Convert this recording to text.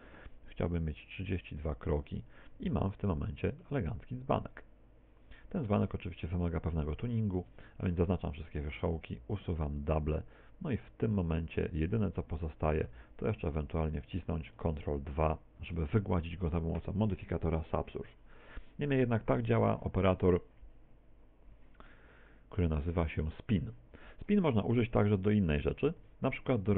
Chciałbym mieć 32 kroki i mam w tym momencie elegancki dzbanek. Ten dzbanek oczywiście wymaga pewnego tuningu, a więc zaznaczam wszystkie wierzchołki, usuwam dable, no i w tym momencie jedyne co pozostaje, to jeszcze ewentualnie wcisnąć Ctrl 2, żeby wygładzić go za pomocą modyfikatora Subsurf. Niemniej jednak tak działa operator, który nazywa się Spin. Spin można użyć także do innej rzeczy, na przykład do